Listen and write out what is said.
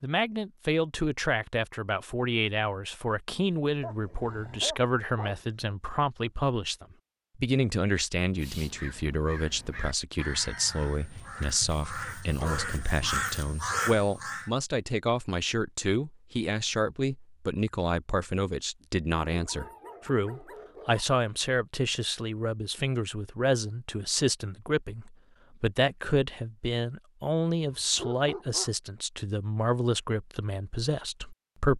The magnet failed to attract after about 48 hours, for a keen-witted reporter discovered her methods and promptly published them. "Beginning to understand you, Dmitry Fyodorovich," the prosecutor said slowly, in a soft and almost compassionate tone. "Well, must I take off my shirt too?" he asked sharply, but Nikolai Parfenovich did not answer. "True. I saw him surreptitiously rub his fingers with resin to assist in the gripping, but that could have been only of slight assistance to the marvelous grip the man possessed." Per